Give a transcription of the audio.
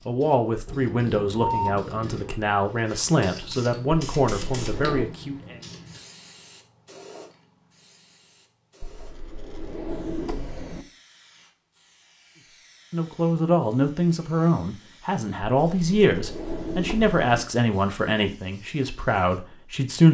A wall with 3 windows looking out onto the canal ran aslant, so that one corner formed a very acute angle. No clothes at all, no things of her own. Hasn't had all these years. And she never asks anyone for anything. She is proud. She'd soon